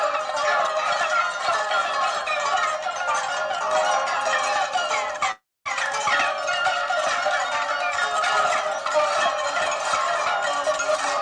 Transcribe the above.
(no speech)